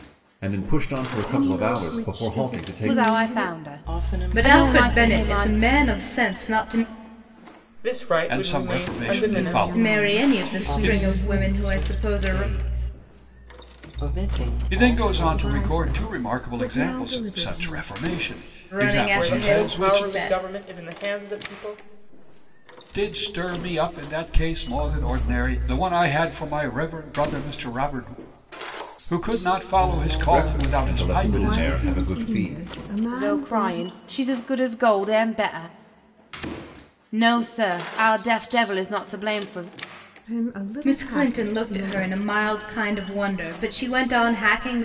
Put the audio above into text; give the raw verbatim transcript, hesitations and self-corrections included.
and then pushed on for a couple of hours before halting to take... Was how I found her. But Alfred Bennett is a man of sense not to... This right and some reformation did follow. Marry any of the string of women who I suppose are... He then goes on to record two remarkable examples of such reformation. Examples he says which government is in the hands of the people. Did stir me up in that case more than ordinary, the one I had from my reverend brother Mister Robert, who could not follow his calling without his pipe in his hair. Have a good feed. No crying. She's as good as gold and better. No, sir, our deaf devil is not to blame for... Miss Clinton looked at her in a mild kind of wonder, but she went on hacking